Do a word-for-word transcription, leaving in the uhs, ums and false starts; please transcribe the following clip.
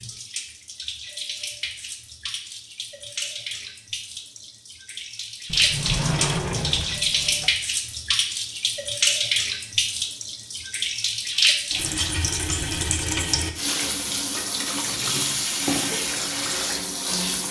(no speech)